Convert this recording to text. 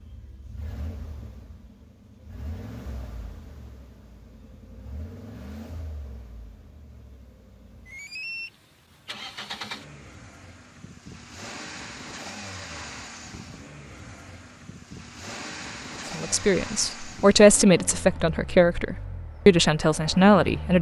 Experience, or to estimate its effect on her character. Due to Chantel's nationality and